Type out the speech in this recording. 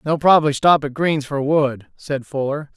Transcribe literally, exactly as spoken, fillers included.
They'll probably stop at Green's for wood, said Fuller.